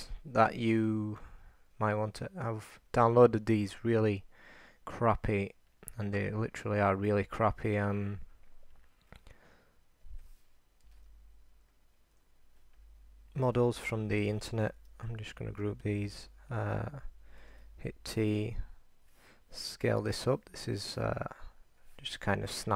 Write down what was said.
that you might want to have downloaded these really crappy, and they literally are really crappy models from the internet. I'm just going to group these, hit T, scale this up. This is just kind of snap